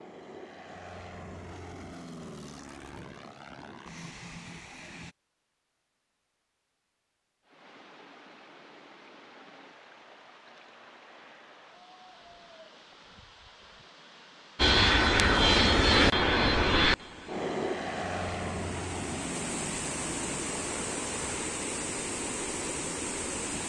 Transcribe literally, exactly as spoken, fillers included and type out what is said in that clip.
(no speech)